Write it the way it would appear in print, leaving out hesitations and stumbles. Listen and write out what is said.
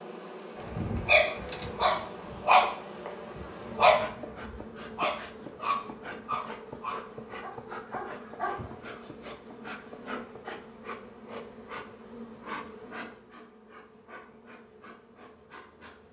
(no speech)